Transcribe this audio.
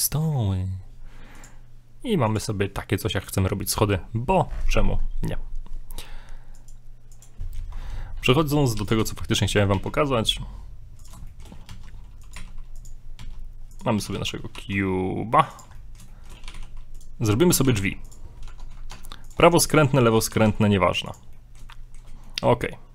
stoły. I mamy sobie takie coś, jak chcemy robić schody, bo czemu nie? Przechodząc do tego, co faktycznie chciałem wam pokazać. Mamy sobie naszego cube'a. Zrobimy sobie drzwi. Prawoskrętne, lewoskrętne, nieważne. Ok.